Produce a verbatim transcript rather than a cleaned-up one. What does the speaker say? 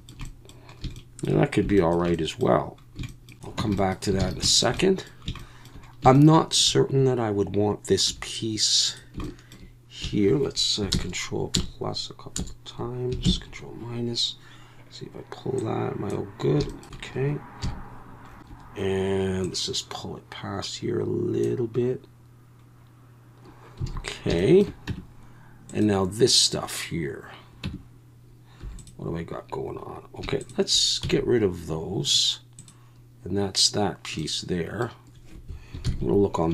And that could be all right as well. I'll come back to that in a second. I'm not certain that I would want this piece here. Let's uh, control plus a couple of times, control minus. See if I pull that. Am I all good? Okay. And let's just pull it past here a little bit. Okay. And now this stuff here. What do I got going on? Okay, let's get rid of those. And that's that piece there. I'm going to look on